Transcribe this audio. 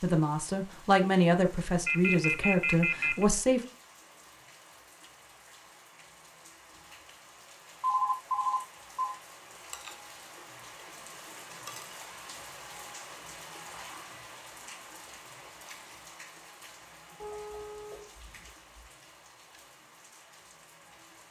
For the master, like many other professed readers of character, was safe.